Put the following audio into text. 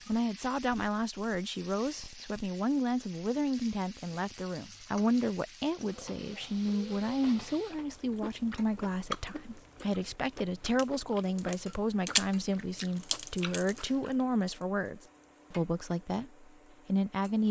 When I had sobbed out my last words, she rose, swept me one glance of withering contempt, and left the room. I wonder what Aunt would say if she knew what I am so earnestly watching through my glass at times. I had expected a terrible scolding, but I suppose my crime simply seemed to her too enormous for words. Books like that, in an agony